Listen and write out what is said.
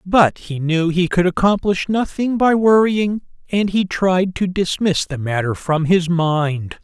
But he knew he could accomplish nothing by worrying, and he tried to dismiss the matter from his mind.